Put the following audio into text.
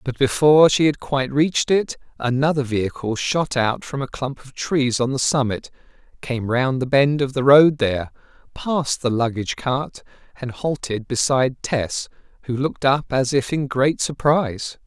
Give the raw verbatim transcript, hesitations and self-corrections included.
But before she had quite reached it, another vehicle shot out from a clump of trees on the summit, came round the bend of the road there, passed the luggage cart, and halted beside Tess, who looked up as if in great surprise.